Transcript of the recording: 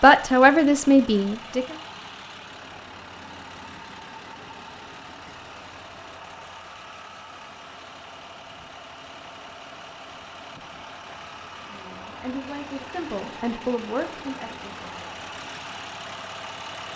But, however this may be, Dickens... and his life was simple and full of work and exercise.